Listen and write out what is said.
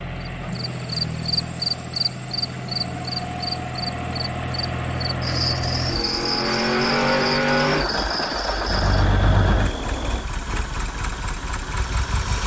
(no speech)